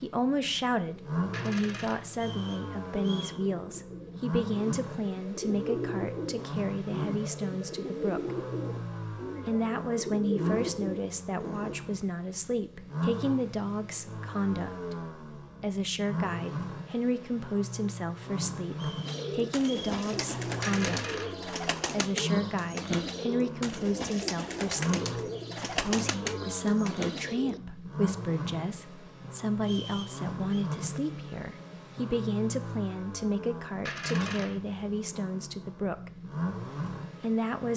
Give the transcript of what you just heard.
He almost shouted when he thought suddenly of Benny's wheels. He began to plan to make a cart to carry the heavy stones to the brook. And that was when he first noticed that Watch was not asleep. Taking the dog's conduct as a sure guide, Henry composed himself for sleep. Taking the dog's conduct as a sure guide, Henry composed himself for sleep. "Suppose he was some other tramp," whispered Jess. "Somebody else that wanted to sleep here." He began to plan to make a cart to carry the heavy stones to the brook. And that was